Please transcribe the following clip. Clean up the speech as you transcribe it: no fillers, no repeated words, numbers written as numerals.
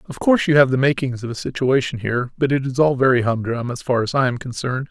Of course you have the makings of a situation here, but it is all very humdrum as far as I am concerned.